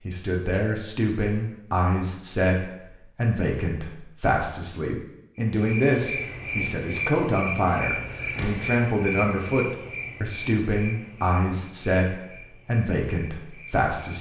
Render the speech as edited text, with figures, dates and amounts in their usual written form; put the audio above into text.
He stood there, stooping, eyes set and vacant, fast asleep. In doing this, he set his coat on fire, and he trampled it underfoot. Stooping, eyes set and vacant, fast asleep.